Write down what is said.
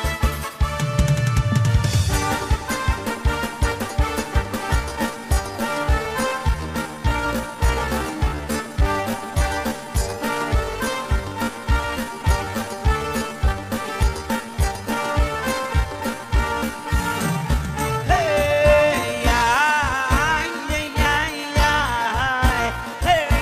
(no speech)